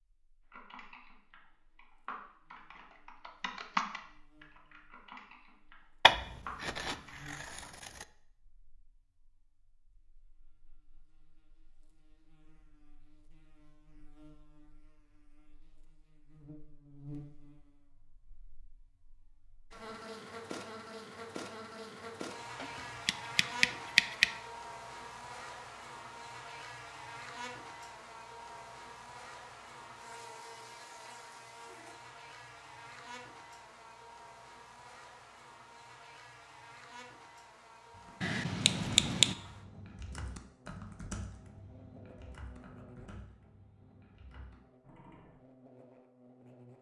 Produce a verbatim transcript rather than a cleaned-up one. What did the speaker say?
(no speech)